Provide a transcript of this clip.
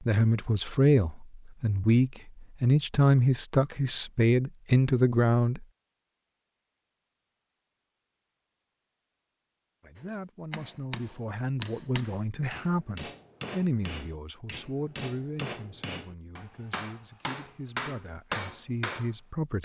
The hermit was frail and weak, and each time he stuck his spade into the ground. Like that, one must know beforehand what was going to happen. An enemy of yours who swore to revenge himself on you because you executed his brother and seized his property.